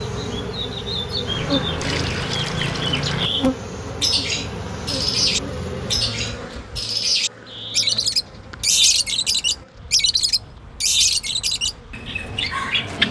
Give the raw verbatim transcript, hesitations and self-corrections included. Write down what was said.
(no speech)